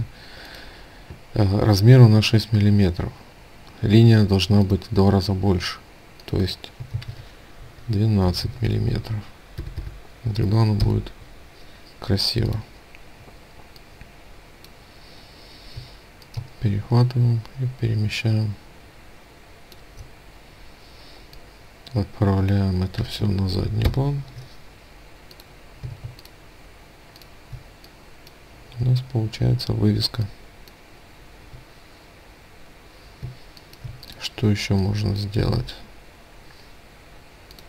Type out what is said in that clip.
размер у нас 6 миллиметров. Линия должна быть в 2 раза больше, то есть 12 миллиметров. И тогда оно будет красиво. Перехватываем и перемещаем. Отправляем это все на задний план. У нас получается вывеска. Что еще можно сделать?